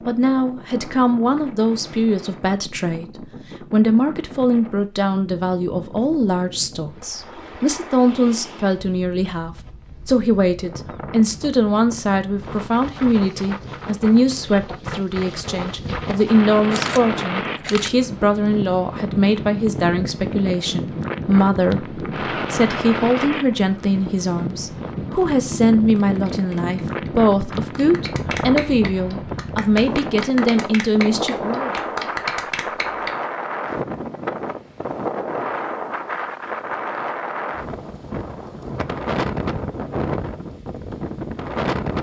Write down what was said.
But now had come one of those periods of bad trade, when the market falling brought down the value of all large stocks. Mr. Thornton's fell to nearly half, so he waited, and stood on one side with profound humility as the news swept through the exchange of the enormous fortune which his brother-in-law had made by his daring speculation. "Mother," said he, holding her gently in his arms, "who has sent me my lot in life, both of good and of evil? I've maybe gotten them into a mischief world."